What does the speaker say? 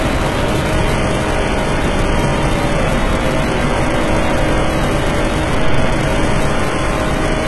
(no speech)